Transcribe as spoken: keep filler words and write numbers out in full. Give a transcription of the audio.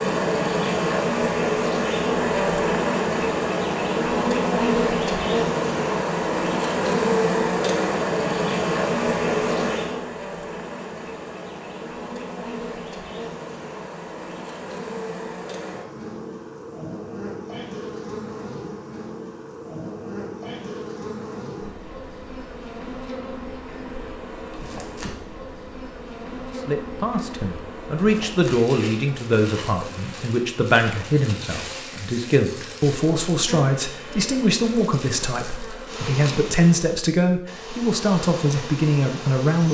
slipped past him and reached the door leading to those apartments in which the banker hid himself and his guild. All forceful strides distinguish the walk of this type. If he has but ten steps to go, he will start off as if beginning a, an around